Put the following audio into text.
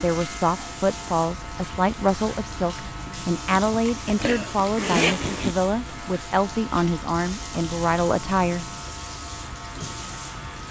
There were soft footfalls, a slight rustle of silk, and Adelaide entered, followed by Mr. Travilla, with Elsie on his arm, in bridal attire.